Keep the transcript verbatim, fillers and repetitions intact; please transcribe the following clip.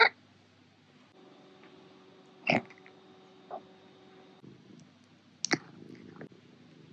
(no speech)